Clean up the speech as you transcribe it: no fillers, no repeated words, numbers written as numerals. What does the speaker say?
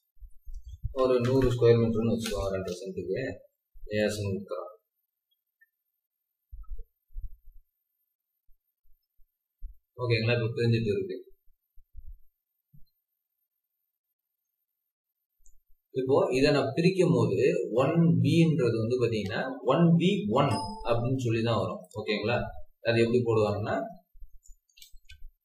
ஒரு 100 ஸ்கொயர் மீட்டர்னு வச்சுக்கோங்க 2 சென்ட்டுக்கு ஏஎஸ்ன்னு கொடுக்குறோம். ஓகேங்களா, இப்போ பிரிஞ்சுட்டு இருக்கு. இப்போ இதை நான் பிரிக்கும் போது 1bன்றது வந்து பாத்தீங்கன்னா 1b1 அப்படின்னு சொல்லி தான் வரும். ஓகேங்களா, அது எப்படி போடுவாங்கன்னா